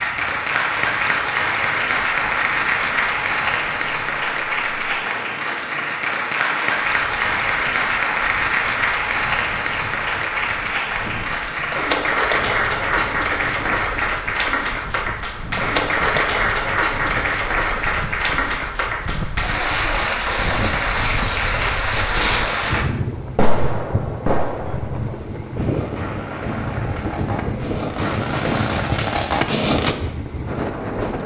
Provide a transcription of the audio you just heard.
(no speech)